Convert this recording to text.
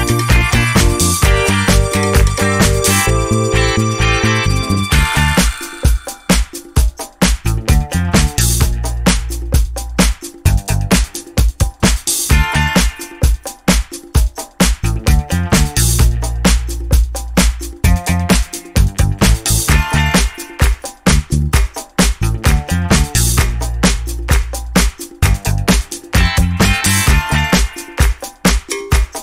(no speech)